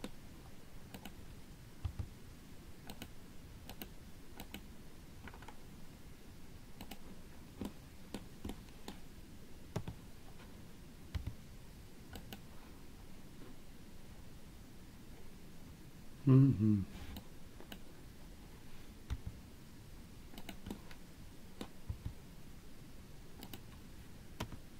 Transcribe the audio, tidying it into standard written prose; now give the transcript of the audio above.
(no speech)